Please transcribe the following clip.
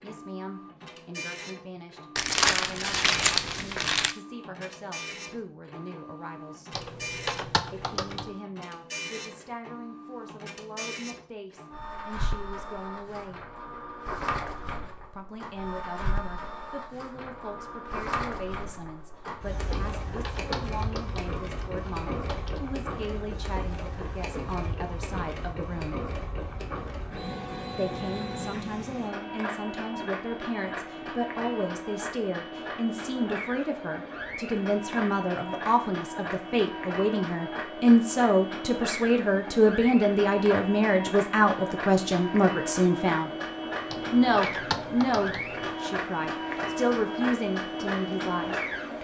Yes, ma'am. And Gertrude vanished, allowing Elsie the opportunity to see for herself who were the new arrivals. It came to him now with the staggering force of a blow in the face, and she was going away. Promptly and without a murmur, the four little folks prepared to obey the summons, but cast wistful, longing glances toward Molly, who was gaily chatting with her guests on the other side of the room. They came sometimes alone and sometimes with their parents, but always they stared and seemed afraid of her, to convince her mother of the awfulness of the fate awaiting her, and so to persuade her to abandon the idea of marriage was out of the question, Margaret soon found. No, no, she cried, still refusing to meet his eyes.